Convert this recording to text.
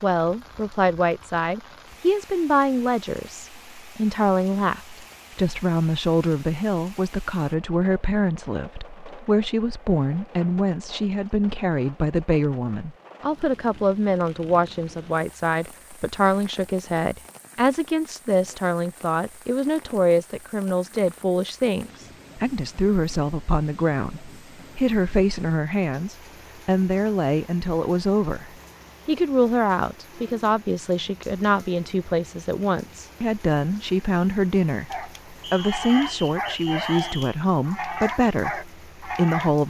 "Well," replied Whiteside, "he has been buying ledgers." And Tarling laughed. Just round the shoulder of the hill was the cottage where her parents lived, where she was born, and whence she had been carried by the beggar woman. "I'll put a couple of men on to watch him," said Whiteside, but Tarling shook his head. As against this, Tarling thought, it was notorious that criminals did foolish things. Agnes threw herself upon the ground, hid her face in her hands, and there lay until it was over. He could rule her out, because obviously she could not be in two places at once. She had done, she found her dinner, of the same sort she was used to at home, but better. In the hole of